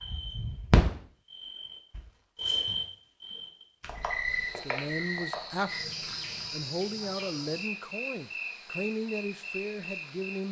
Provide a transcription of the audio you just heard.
The man was after him and holding out a leaden coin, claiming that his fare had given him